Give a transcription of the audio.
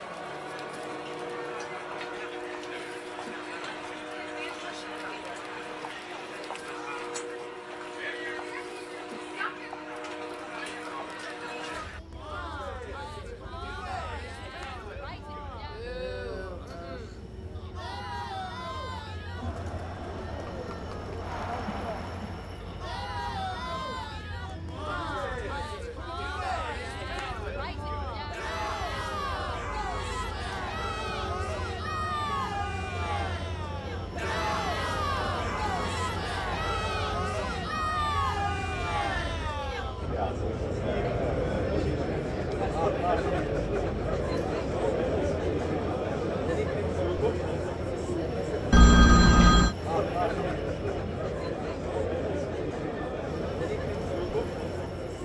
(no speech)